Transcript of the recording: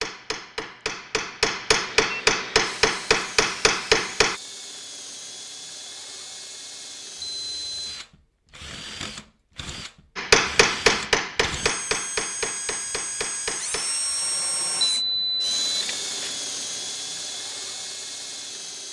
(no speech)